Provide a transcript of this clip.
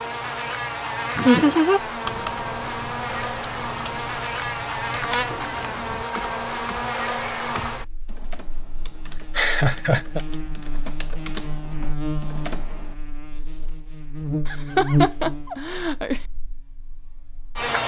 (no speech)